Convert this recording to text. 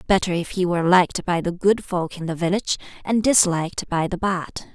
Better if he were liked by the good folk in the village and disliked by the bad.